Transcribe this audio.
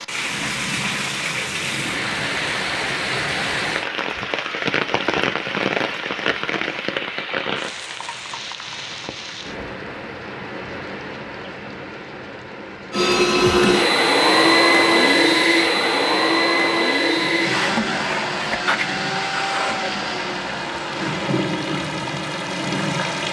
(no speech)